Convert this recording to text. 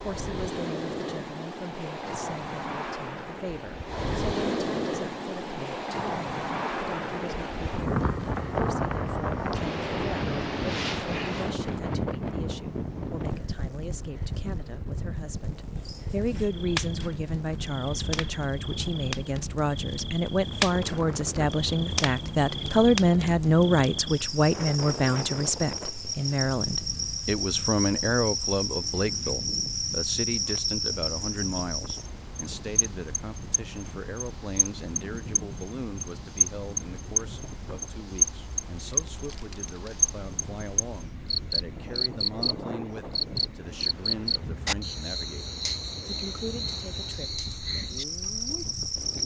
Horsey was the leader of the gentlemen from Punic descent who had obtained the favor, so when the time was up for the Punic to remain, the doctor was not prepared. Horsey therefore proclaimed for Valley that before he thus she had to meet the issue, or make a timely escape to Canada with her husband. Very good reasons were given by Charles for the charge which he made against Rogers, and it went far towards establishing the fact that colored men had no rights which white men were bound to respect in Maryland. It was from an Aero Club of Blakeville, a city distant about 100 miles, and stated that a competition for aeroplanes and dirigible balloons was to be held in the course of 2 weeks. And so swiftly did the Red Cloud fly along that it carried the monoplane with it, to the chagrin of the French navigator. He concluded to take a trip